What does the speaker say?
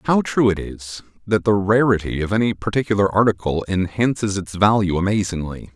How true it is that the rarity of any particular article enhances its value amazingly.